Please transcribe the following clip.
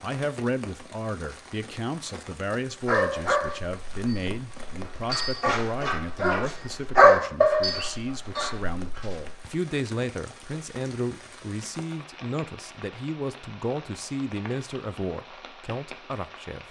I have read with ardor the accounts of the various voyages which have been made in the prospect of arriving at the North Pacific Ocean through the seas which surround the pole. A few days later, Prince Andrew received notice that he was to go to see the Minister of War, Count Arakchev.